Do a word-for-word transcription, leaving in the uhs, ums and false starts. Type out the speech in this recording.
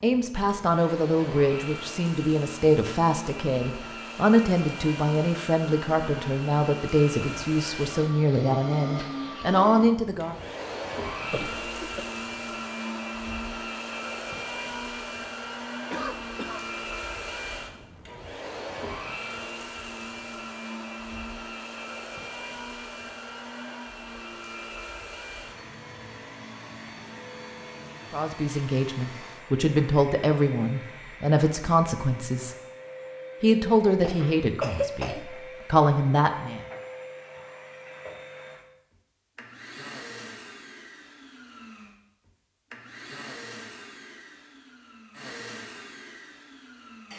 Ames passed on over the little bridge, which seemed to be in a state of fast decay, unattended to by any friendly carpenter now that the days of its use were so nearly at an end, and on into the garden. Crosby's engagement, which had been told to everyone, and of its consequences. He had told her that he hated Crosby, calling him that man.